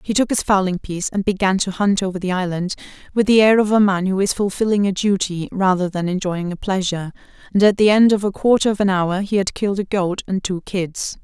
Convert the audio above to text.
He took his fowling piece and began to hunt over the island with the air of a man who is fulfilling a duty rather than enjoying a pleasure, and at the end of a quarter of an hour he had killed a goat and 2 kids.